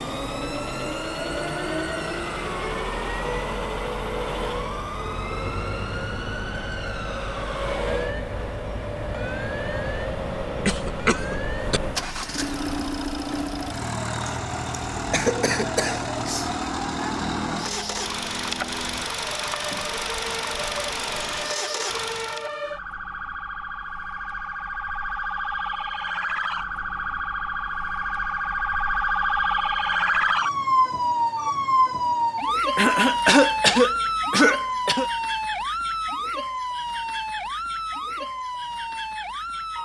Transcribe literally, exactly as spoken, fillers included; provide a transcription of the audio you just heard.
(no speech)